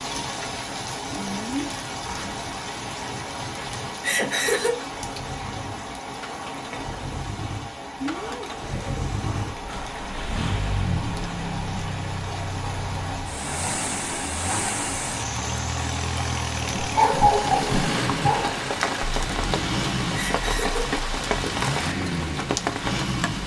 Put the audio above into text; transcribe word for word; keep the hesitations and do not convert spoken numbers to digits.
(no speech)